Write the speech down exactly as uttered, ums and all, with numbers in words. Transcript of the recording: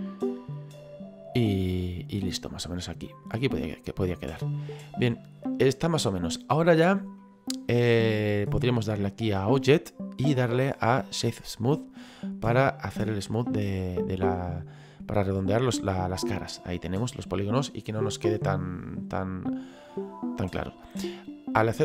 Y, y listo, más o menos aquí. Aquí podía, que podía quedar. Bien, está más o menos. Ahora ya eh, podríamos darle aquí a Object y darle a Shape Smooth para hacer el smooth de, de la... para redondear los, la, las caras. Ahí tenemos los polígonos y que no nos quede tan, tan, tan claro. Al hacer